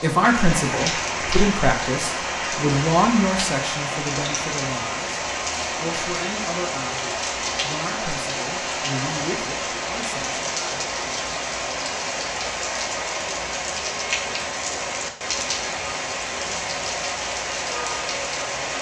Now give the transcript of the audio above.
If our principle, put in practice, would warm your section for the benefit of others, or for any other object, then our principle, and with it, our section.